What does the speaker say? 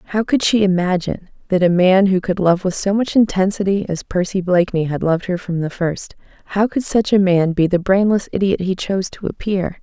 How could she imagine that a man who could love with so much intensity as Percy Blakeney had loved her from the first, how could such a man be the brainless idiot he chose to appear?